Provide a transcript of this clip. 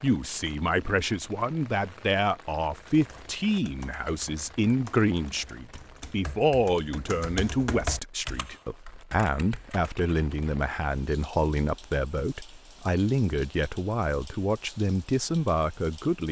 You see, my precious one, that there are 15 houses in Green Street before you turn into West Street. And, after lending them a hand in hauling up their boat, I lingered yet a while to watch them disembark a goodly